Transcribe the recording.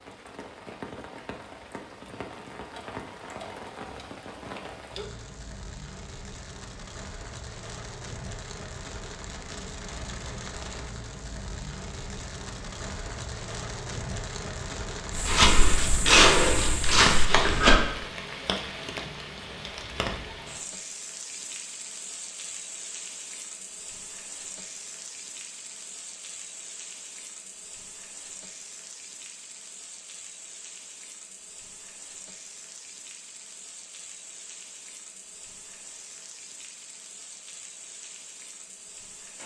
(no speech)